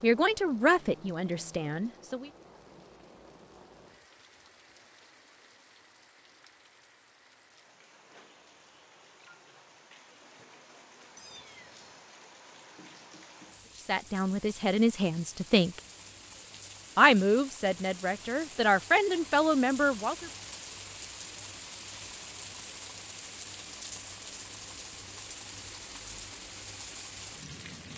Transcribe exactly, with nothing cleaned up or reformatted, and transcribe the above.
We are going to rough it, you understand, so we... sat down with his head in his hands to think. "I move," said Ned Rector, "that our friend and fellow member Walter..."